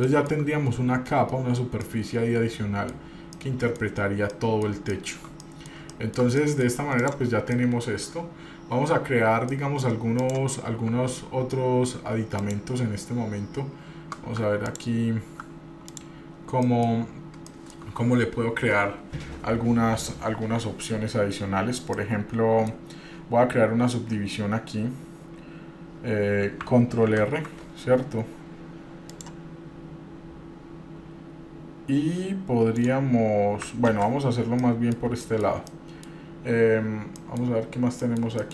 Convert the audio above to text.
Entonces ya tendríamos una capa, una superficie ahí adicional que interpretaría todo el techo. Entonces de esta manera pues ya tenemos esto. Vamos a crear, digamos, algunos otros aditamentos en este momento. Vamos a ver aquí cómo le puedo crear algunas opciones adicionales. Por ejemplo, voy a crear una subdivisión aquí, control R, ¿cierto? Y podríamos, bueno, vamos a hacerlo más bien por este lado. Vamos a ver qué más tenemos aquí.